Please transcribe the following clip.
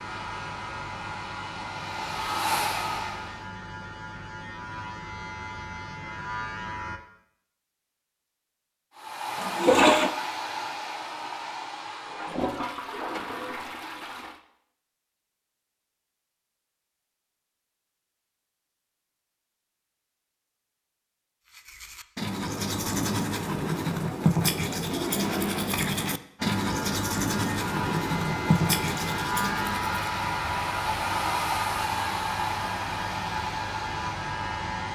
(no speech)